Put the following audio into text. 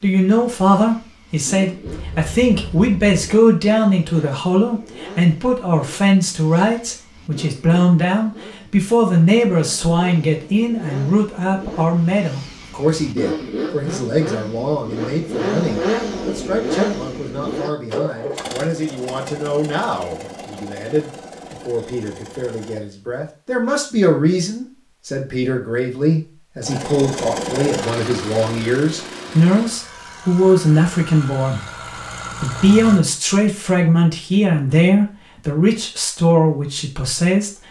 "Do you know, Father," he said, "I think we'd best go down into the hollow and put our fence to rights, which is blown down, before the neighbor's swine get in and root up our meadow." Of course he did, for his legs are long and made for running. But Striped Chipmunk was not far behind. "What is it you want to know now?" he demanded, before Peter could fairly get his breath. "There must be a reason," said Peter gravely, as he pulled thoughtfully at one of his long ears. Nurse, who was an African-born. But beyond a stray fragment here and there, the rich store which she possessed